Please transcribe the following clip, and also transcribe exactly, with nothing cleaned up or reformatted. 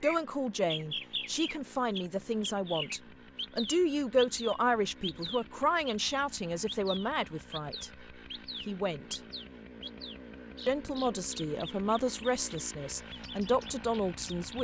Go and call Jane. She can find me the things I want. And do you go to your Irish people who are crying and shouting as if they were mad with fright. He went. Gentle modesty of her mother's restlessness and Doctor Donaldson's